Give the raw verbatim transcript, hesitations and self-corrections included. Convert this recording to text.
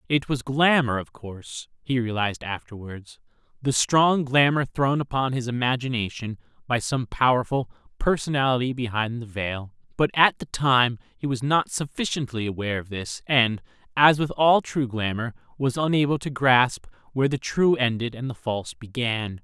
It was glamour, of course, he realized afterwards. The strong glamour thrown upon his imagination by some powerful personality behind the veil. But at the time, he was not sufficiently aware of this and, as with all true glamour, was unable to grasp where the true ended and the false began.